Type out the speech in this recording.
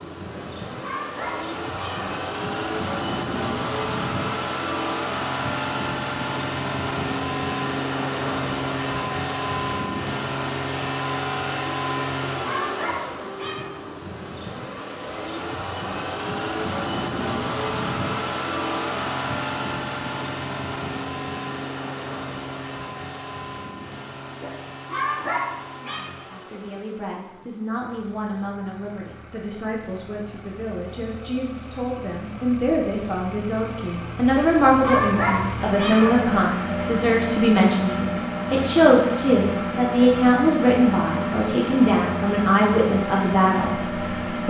Does not leave one a moment of liberty. The disciples went to the village as Jesus told them, and there they found a donkey. Another remarkable instance of a similar kind deserves to be mentioned here. It shows, too, that the account was written by or taken down from an eyewitness of the battle.